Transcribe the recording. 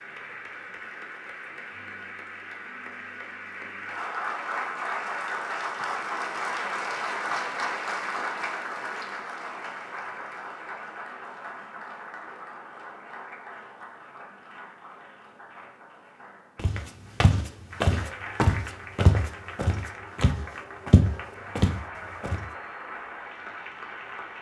(no speech)